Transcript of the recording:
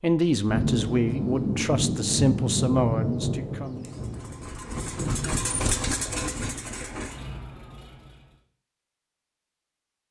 In these matters we would trust the simple Samoans to come.